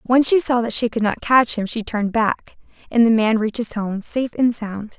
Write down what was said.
When she saw that she could not catch him, she turned back, and the man reached his home safe and sound.